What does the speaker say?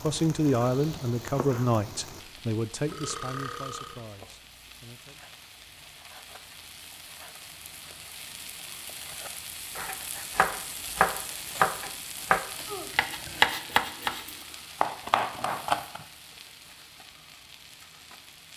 Crossing to the island under cover of night, they would take the Spaniards by surprise.